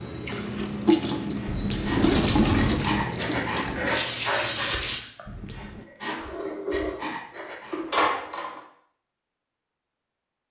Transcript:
(no speech)